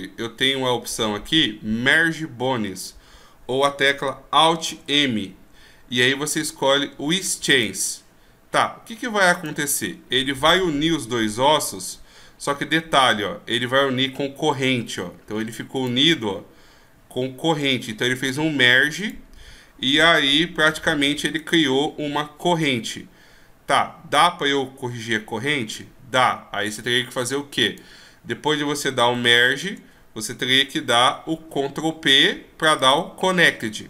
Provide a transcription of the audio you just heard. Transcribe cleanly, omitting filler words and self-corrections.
eu tenho a opção aqui, Merge Bones, ou a tecla Alt M, e aí você escolhe o Exchange. Tá, o que vai acontecer? Ele vai unir os dois ossos, só que detalhe, ó, ele vai unir com corrente, ó. Então ele ficou unido, ó, com corrente. Então ele fez um merge e aí praticamente ele criou uma corrente. Tá, dá para eu corrigir a corrente? Dá. Aí você teria que fazer o quê? Depois de você dar o merge, você teria que dar o Ctrl P para dar o connected.